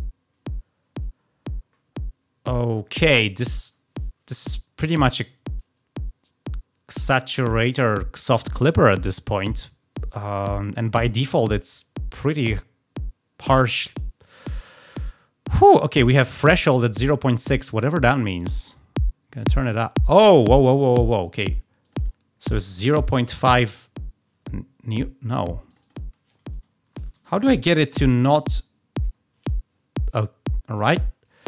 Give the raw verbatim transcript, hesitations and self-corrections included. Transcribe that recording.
Okay, this this is pretty much a saturator soft clipper at this point, um, and by default it's pretty harsh. Whew, okay, we have threshold at zero point six, whatever that means. Gonna turn it up. Oh, whoa, whoa, whoa, whoa, okay. So it's zero point five new, no. How do I get it to not, oh, all right.